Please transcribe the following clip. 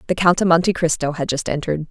The Count of Monte Cristo had just entered.